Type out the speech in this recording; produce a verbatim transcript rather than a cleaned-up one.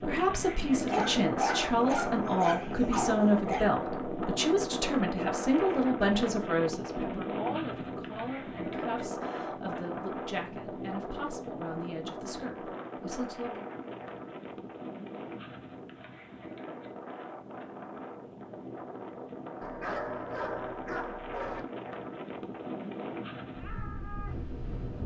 Perhaps a piece of the chintz, trellis and all, could be sewn over the belt, but she was determined to have single little bunches of roses peppered all over the collar and cuffs of the jacket, and if possible round the edge of the skirt. This looks lovely.